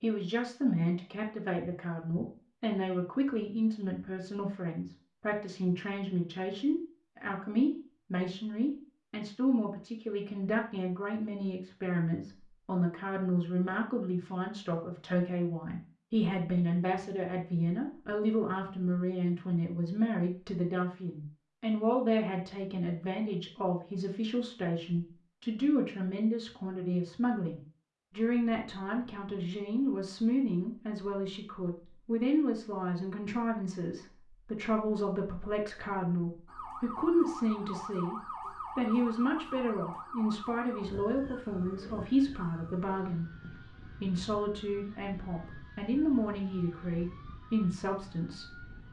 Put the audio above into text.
He was just the man to captivate the cardinal, and they were quickly intimate personal friends, practicing transmutation, alchemy, masonry, and still more particularly conducting a great many experiments on the cardinal's remarkably fine stock of Tokay wine. He had been ambassador at Vienna a little after Marie Antoinette was married to the Dauphin, and while there had taken advantage of his official station to do a tremendous quantity of smuggling. During that time, Countess Jeanne was smoothing, as well as she could, with endless lies and contrivances, the troubles of the perplexed cardinal, who couldn't seem to see that he was much better off, in spite of his loyal performance of his part of the bargain, in solitude and pomp. And in the morning he decreed, in substance,